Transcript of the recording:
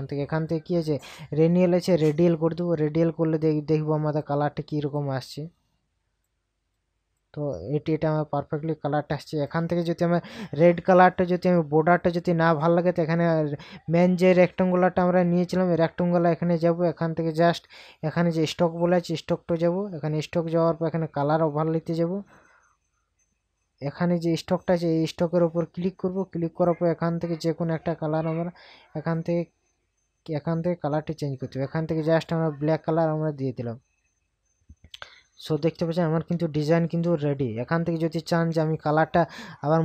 এখান থেকে কী আছে রেনিয়াল আছে, রেডিয়াল করে দেবো। রেডিয়াল করলে দেখবো আমাদের কালারটা কীরকম আসছে। তো এটা আমার পারফেক্টলি কালারটা আসছে। এখান থেকে যদি আমার রেড কালারটা যদি আমি বর্ডারটা যদি না ভালো লাগে তো এখানে মেন যে রেক্টেঙ্গুলারটা আমরা নিয়েছিলাম এই রেক্টেঙ্গুলার এখানে যাব। এখান থেকে জাস্ট এখানে যে স্টক বলে আছে স্টকটা যাব। এখানে স্টক যাওয়ার পর এখানে কালার ওভারলেতে যাব। এখানে যে স্টকটা আছে এই স্টকের উপর ক্লিক করব। ক্লিক করার পর এখান থেকে যে কোনো একটা কালার আমরা এখান থেকে কালারটি চেঞ্জ করতে হবে। এখান থেকে জাস্ট আমরা ব্ল্যাক কালার আমরা দিয়ে দিলাম। সো দেখতে পাচ্ছেন আমার কিন্তু ডিজাইন কিন্তু রেডি। এখান থেকে যদি চান যে আমি কালারটা আবার